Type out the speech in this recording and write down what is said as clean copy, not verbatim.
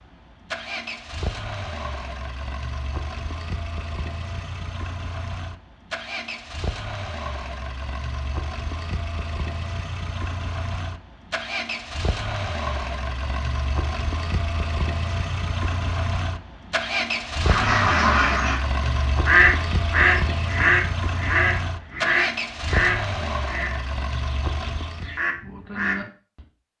(no speech)